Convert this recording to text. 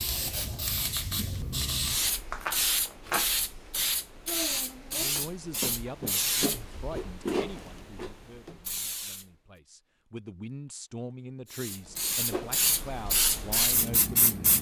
Noises in the ovens frightened anyone who had heard in this lonely place, with the wind storming in the trees and the black clouds flying over the moon.